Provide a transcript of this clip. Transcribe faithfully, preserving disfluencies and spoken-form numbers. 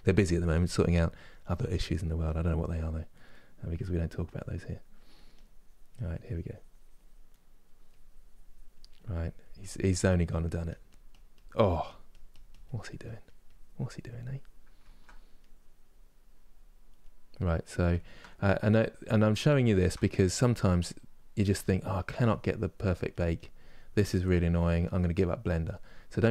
They're busy at the moment sorting out other issues in the world. I don't know what they are though, because we don't talk about those here. All right, here we go. Right, he's, he's only gone and done it. Oh, what's he doing? What's he doing, eh? Right, so, uh, and, I, and I'm showing you this because sometimes you just think, oh, I cannot get the perfect bake. This is really annoying. I'm going to give up Blender. So don't